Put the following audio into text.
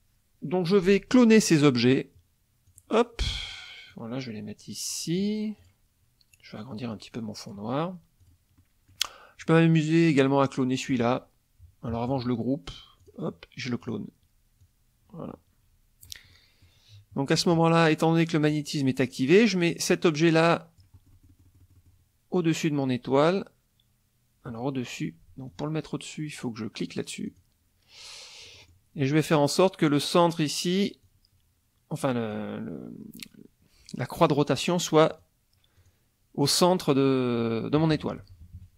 Donc je vais cloner ces objets. Hop. Voilà, je vais les mettre ici. Je vais agrandir un petit peu mon fond noir. Je peux m'amuser également à cloner celui-là. Alors avant je le groupe. Hop, je le clone. Voilà. Donc à ce moment-là, étant donné que le magnétisme est activé, je mets cet objet-là au-dessus de mon étoile. Alors au-dessus. Donc pour le mettre au-dessus, il faut que je clique là-dessus. Et je vais faire en sorte que le centre ici, enfin la croix de rotation soit au centre de mon étoile.